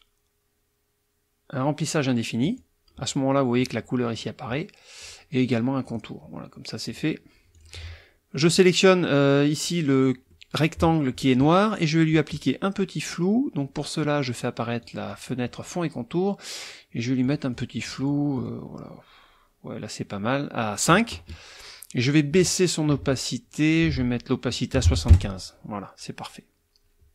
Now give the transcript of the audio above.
un remplissage indéfini. À ce moment-là, vous voyez que la couleur ici apparaît, et également un contour. Voilà, comme ça c'est fait. Je sélectionne ici le rectangle qui est noir, et je vais lui appliquer un petit flou. Donc pour cela, je fais apparaître la fenêtre fond et contour, et je vais lui mettre un petit flou, voilà. Ouais, là c'est pas mal, à 5. Et je vais baisser son opacité, je vais mettre l'opacité à 75. Voilà, c'est parfait.